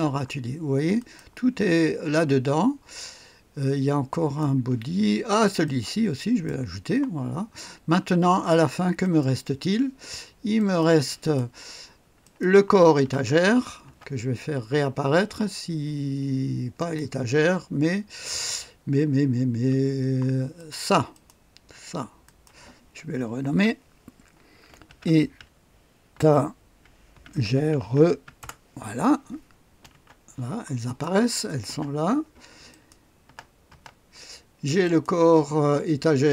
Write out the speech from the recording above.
atelier. Vous voyez, tout est là-dedans. Il y a encore un body. Ah, celui-ci aussi, je vais l'ajouter. Voilà. Maintenant, à la fin, que me reste-t-il? Il me reste le corps étagère, que je vais faire réapparaître, si pas l'étagère, mais ça, je vais le renommer étagère. Voilà, là, elles apparaissent, elles sont là. J'ai le corps étagère